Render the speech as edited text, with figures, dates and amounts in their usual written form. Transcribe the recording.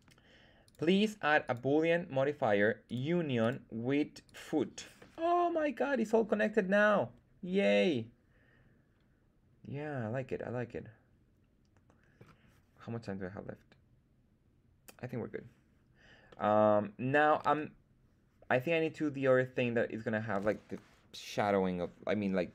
Please add a Boolean modifier union with foot. Oh my God, it's all connected now. Yay. Yeah, I like it. I like it. How much time do I have left? I think we're good. Now I think I need to do the other thing that is gonna have like the shadowing of, I mean like